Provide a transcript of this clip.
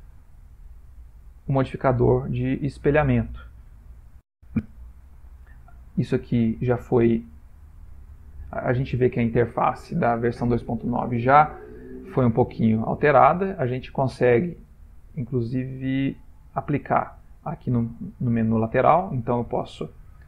o modificador de espelhamento. Isso aqui já foi... A gente vê que a interface da versão 2.9 já foi um pouquinho alterada. A gente consegue, inclusive, aplicar aqui no menu lateral. Então eu posso